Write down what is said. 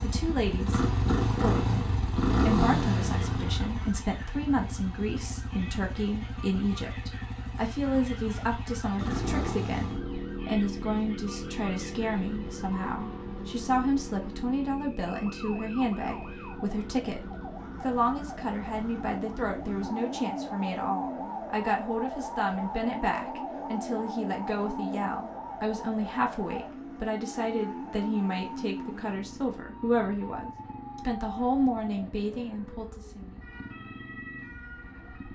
The two ladies, quote, embarked on this expedition and spent 3 months in Greece, in Turkey, in Egypt. I feel as if he's up to some of his tricks again and is going to try to scare me somehow. She saw him slip a $20 bill into her handbag with her ticket. So long as Cutter had me by the throat, there was no chance for me at all. I got hold of his thumb and bent it back until he let go with a yell. I was only half awake, but I decided that he might take the Cutter's silver, whoever he was. Spent the whole morning bathing and poulticing me.